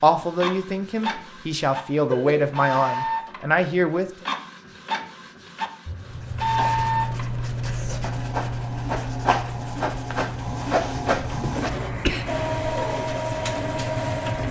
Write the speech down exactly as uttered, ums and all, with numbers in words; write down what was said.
Awful though you think him, he shall feel the weight of my arm, and I herewith